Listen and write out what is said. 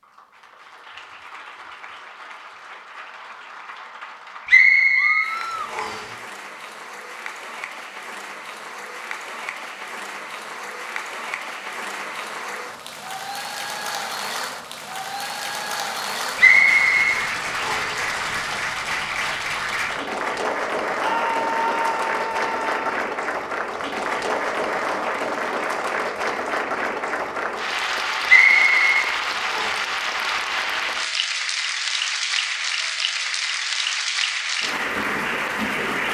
(no speech)